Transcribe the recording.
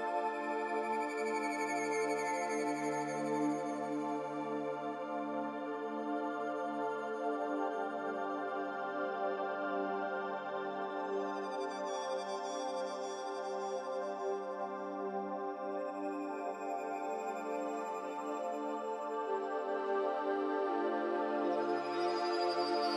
(no speech)